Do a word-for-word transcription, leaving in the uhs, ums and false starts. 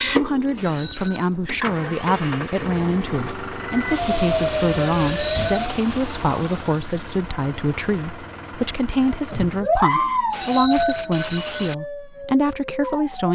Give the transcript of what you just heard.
Two hundred yards from the embouchure of the avenue it ran into, and fifty paces further on, Zeb came to a spot where the horse had stood tied to a tree, which contained his tinder of punk, along with his flint and steel, and after carefully stowing